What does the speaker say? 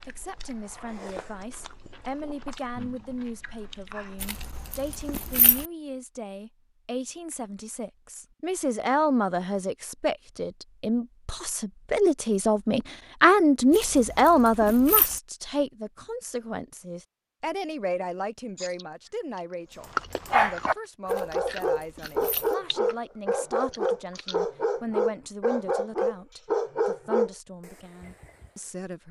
Accepting this friendly advice, Emily began with the newspaper volume, dating from New Year's Day, 1876. Mrs. Ellmother has expected impossibilities of me, and Mrs. Ellmother must take the consequences. At any rate, I liked him very much, didn't I, Rachel? From the first moment I set eyes on him. A flash of lightning startled the gentlemen when they went to the window to look out. The thunderstorm began. Said of her.